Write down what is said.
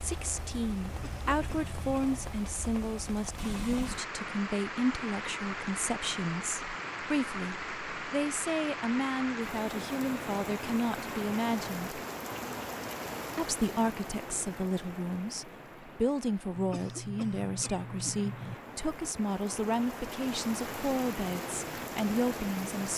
16. Outward forms and symbols must be used to convey intellectual conceptions. Briefly, they say a man without a human father cannot be imagined. Perhaps the architects of the little rooms, building for royalty and aristocracy, took as models the ramifications of coral beds and the openings in a